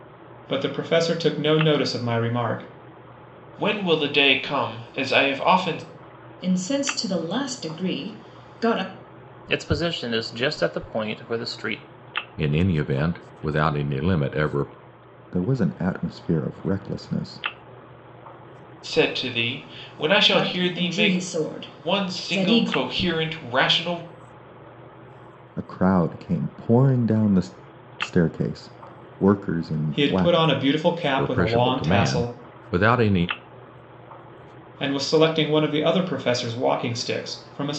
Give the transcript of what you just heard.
But the professor took no notice of my remark. When will the day come, as I have often incensed to the last degree, got up? Its position is just at the point where the street. In any event, without any limit ever. There was an atmosphere of recklessness. Said to thee, when I shall hear thee make one single coherent, rational... A crowd came pouring down the staircase. Workers in He had put on a beautiful cap with a long tassel. Without any... and was selecting one of the other professor's walking sticks from a